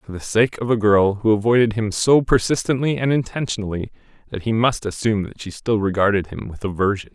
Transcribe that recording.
for the sake of a girl who avoided him so persistently and intentionally that he must assume that she still regarded him with aversion.